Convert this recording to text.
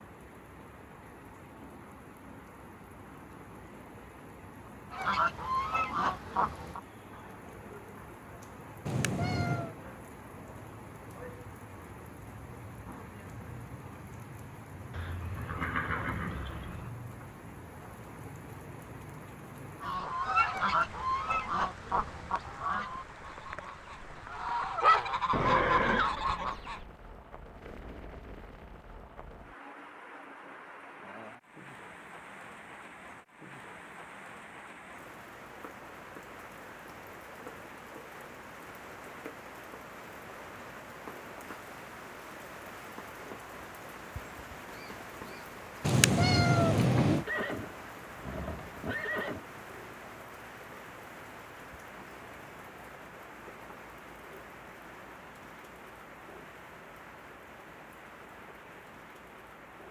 (no speech)